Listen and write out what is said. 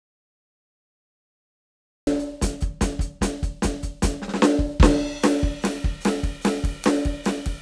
(no speech)